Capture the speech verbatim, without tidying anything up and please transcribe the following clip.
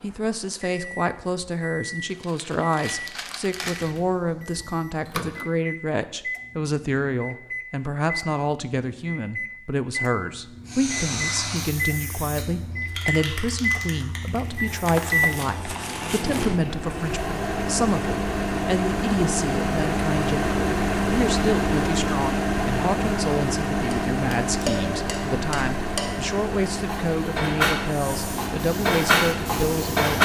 He thrust his face quite close to hers, and she closed her eyes, sick with the horror of this contact with a created wretch. It was ethereal, and perhaps not altogether human, but it was hers. We've been this, he continued quietly, an imprisoned queen about to be tried for her life. The temperament of a Frenchman, some of it, and the idiocy of mankind generally. We are still pretty strong, and heart and soul in sympathy with your mad schemes. For the time, the short-waisted coat of Maria lapels, the double waistcoat that billows about